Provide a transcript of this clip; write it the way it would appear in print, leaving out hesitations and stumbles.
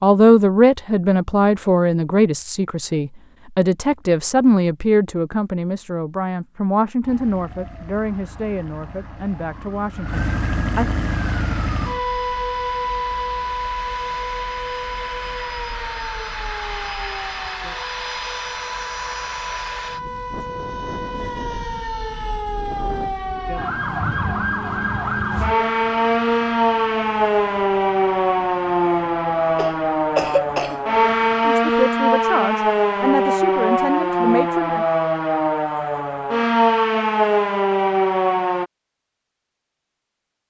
Although the writ had been applied for in the greatest secrecy, a detective suddenly appeared to accompany Mr. O'Brien from Washington to Norfolk during his stay in Norfolk and back to Washington. And that the superintendent, the matron, and